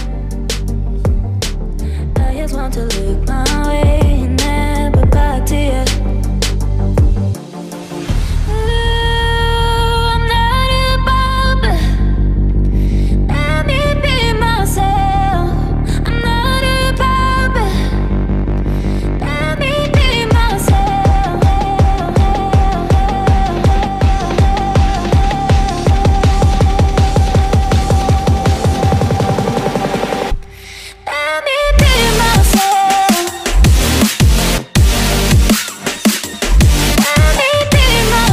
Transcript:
I just want to look my way and never back to you. I'm not above, let me be myself. I'm not above, let me be myself. Let me be myself.